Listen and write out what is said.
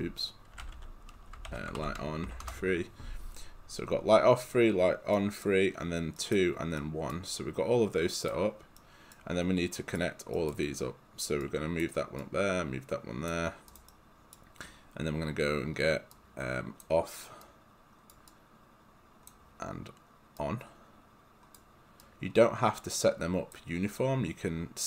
Oops. Light on, 3. So we've got light off 3, light on 3, and then 2, and then 1. So we've got all of those set up, and then we need to connect all of these up. So we're going to move that one up there, move that one there, and then we're going to go and get off and on. You don't have to set them up uniform. You can